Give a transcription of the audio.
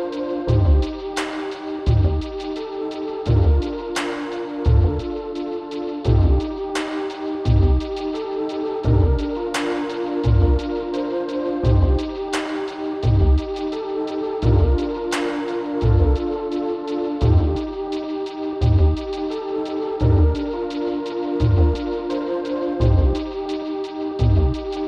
(no speech)